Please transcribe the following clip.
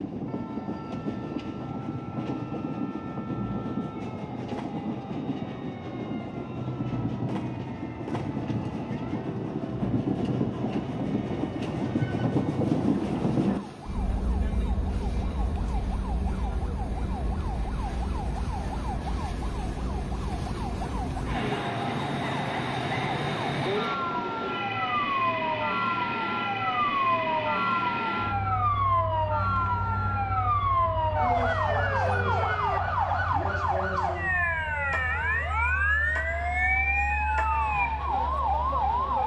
(no speech)